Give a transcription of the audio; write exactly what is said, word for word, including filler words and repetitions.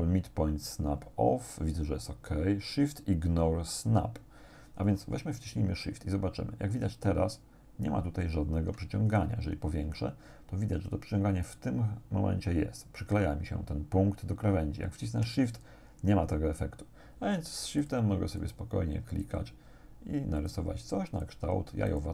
midpoint snap off, widzę, że jest OK, shift ignore snap. A więc weźmy, wciśnijmy shift i zobaczymy. Jak widać teraz nie ma tutaj żadnego przyciągania. Jeżeli powiększę, to widać, że to przyciąganie w tym momencie jest. Przykleja mi się ten punkt do krawędzi. Jak wcisnę shift, nie ma tego efektu. A więc z shiftem mogę sobie spokojnie klikać i narysować coś na kształt jajowa